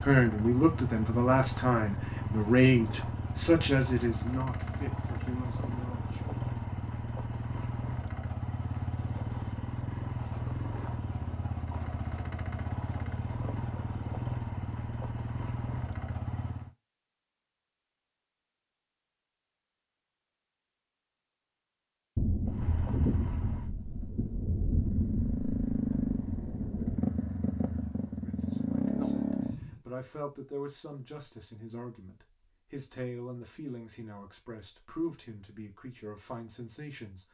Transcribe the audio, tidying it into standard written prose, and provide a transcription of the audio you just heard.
turned and we looked at them for the last time in a rage such as it is not fit for humans to know. But I felt that there was some justice in his argument. His tale and the feelings he now expressed proved him to be a creature of fine sensations,